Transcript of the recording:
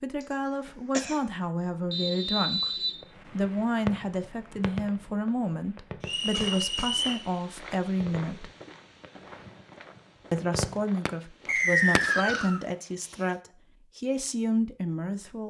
Petregalov was not, however, very drunk. The wine had affected him for a moment, but it was passing off every minute. But Raskolnikov was not frightened at his threat. He assumed a mirthful